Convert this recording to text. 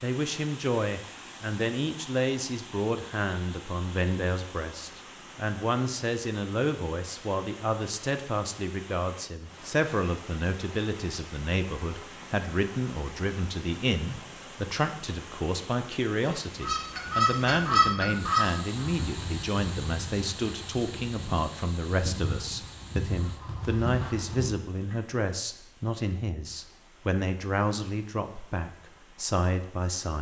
They wish him joy, and then each lays his broad hand upon Vendale's breast, and one says in a low voice, while the other steadfastly regards him. Several of the notabilities of the neighbourhood had ridden or driven to the inn, attracted of course by curiosity, and the man with the maimed hand immediately joined them as they stood talking apart from the rest of us. With him the knife is visible in her dress, not in his, when they drowsily drop back side by side.